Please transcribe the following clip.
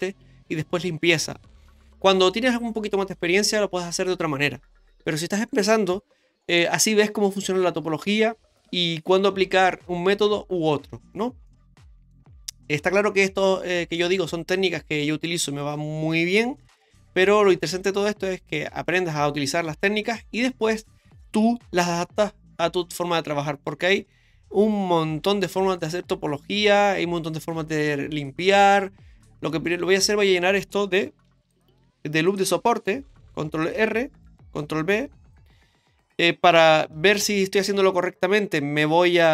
desgaste y después limpieza. Cuando tienes un poquito más de experiencia lo puedes hacer de otra manera. Pero si estás empezando, así ves cómo funciona la topología y cuándo aplicar un método u otro, ¿no? Está claro que esto que yo digo son técnicas que yo utilizo y me va muy bien, pero lo interesante de todo esto es que aprendas a utilizar las técnicas y después tú las adaptas a tu forma de trabajar, porque hay un montón de formas de hacer topología, hay un montón de formas de limpiar. Lo que voy a hacer, voy a llenar esto de loop de soporte, control R, control B, para ver si estoy haciéndolo correctamente. Me voy a